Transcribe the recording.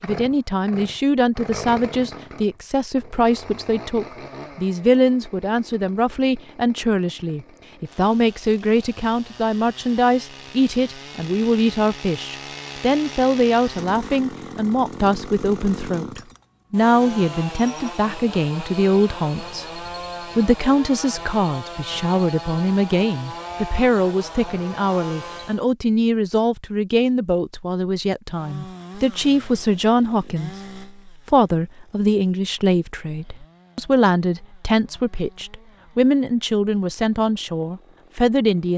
If at any time they shewed unto the savages the excessive price which they took, these villains would answer them roughly and churlishly, If thou make so great account of thy merchandise, eat it, and we will eat our fish. Then fell they out a-laughing, and mocked us with open throat. Now he had been tempted back again to the old haunts. Would the Countess's cards be showered upon him again? The peril was thickening hourly, and Ottigny resolved to regain the boat while there was yet time. Their chief was Sir John Hawkins, father of the English slave trade. Ships were landed, tents were pitched, women and children were sent on shore, feathered Indians